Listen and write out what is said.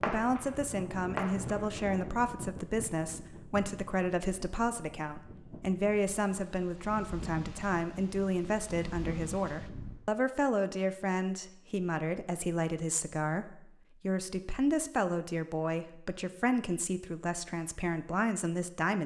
The balance of this income and his double share in the profits of the business went to the credit of his deposit account, and various sums have been withdrawn from time to time and duly invested under his order. "Clever fellow, dear friend," he muttered as he lighted his cigar. "You're a stupendous fellow, dear boy, but your friend can see through less transparent blinds than this diamond